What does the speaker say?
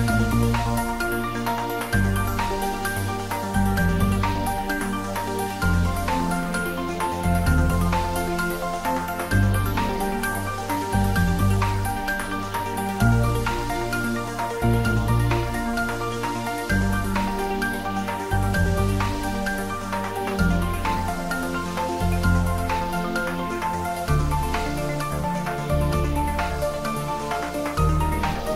(no speech)